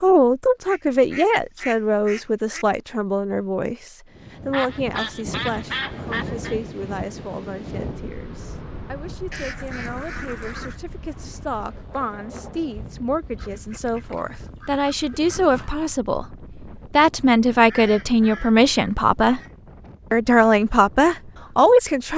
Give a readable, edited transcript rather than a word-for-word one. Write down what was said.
Oh, don't talk of it yet, said Rose with a slight tremble in her voice. Then looking at Elsie's flesh, combed his face with eyes full of unshed tears. I wish you to examine all the papers, certificates of stock, bonds, deeds, mortgages, and so forth. That I should do so if possible. That meant if I could obtain your permission, Papa. Darling Papa, always can try